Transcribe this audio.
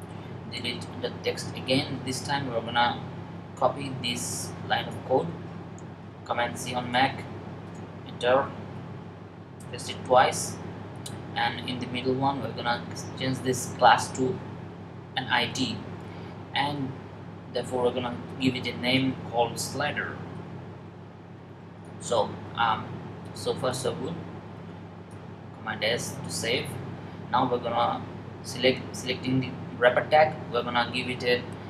delete the text again. This time we're gonna copy this line of code. Command C on Mac, enter, paste it twice, and in the middle one we're gonna change this class to an ID, and therefore we're gonna give it a name called slider. So far so good. Command S to save. Now we're gonna selecting the wrapper tag. We're gonna give it a